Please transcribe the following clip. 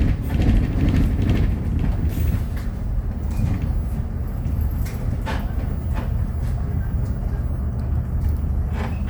(no speech)